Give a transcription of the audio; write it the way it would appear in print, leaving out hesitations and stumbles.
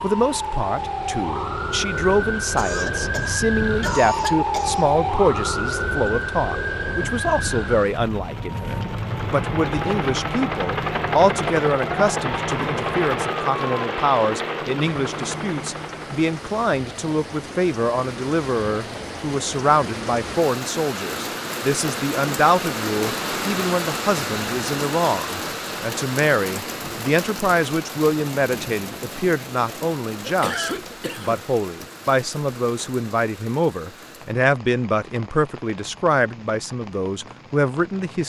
For the most part, too, she drove in silence, seemingly deaf to Small Porges's flow of talk, which was also very unlike in her. But would the English people, altogether unaccustomed to the interference of continental powers in English disputes, be inclined to look with favor on a deliverer who was surrounded by foreign soldiers? This is the undoubted rule, even when the husband is in the wrong. And to Mary, the enterprise which William meditated appeared not only just, but holy. By some of those who invited him over, and have been but imperfectly described by some of those who have written the history